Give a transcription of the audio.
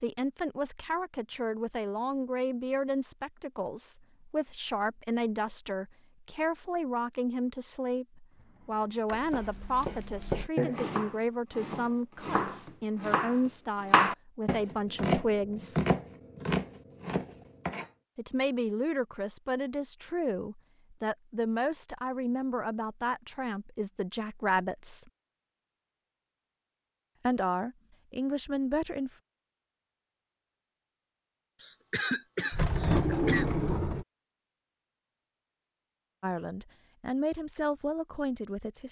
The infant was caricatured with a long gray beard and spectacles, with Sharp in a duster, carefully rocking him to sleep, while Joanna the prophetess treated the engraver to some cuts in her own style with a bunch of twigs. It may be ludicrous, but it is true that the most I remember about that tramp is the jackrabbits. And are Englishmen better informed? Ireland, and made himself well acquainted with its history.